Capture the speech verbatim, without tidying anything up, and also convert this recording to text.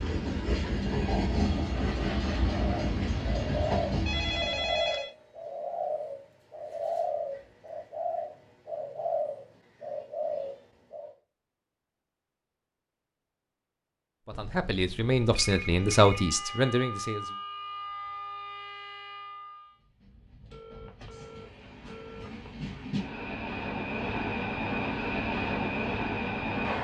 But unhappily it remained obstinately in the southeast, rendering the sails...